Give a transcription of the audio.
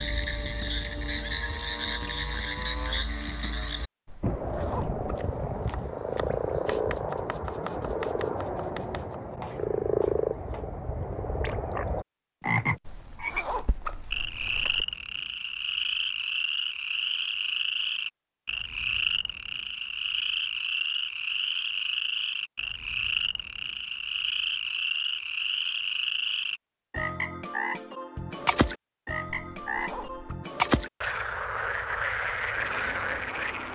(no speech)